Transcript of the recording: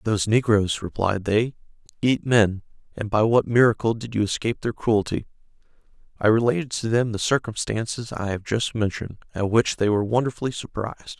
"Those negroes," replied they, "eat men, and by what miracle did you escape their cruelty?" I related to them the circumstances I have just mentioned, at which they were wonderfully surprised.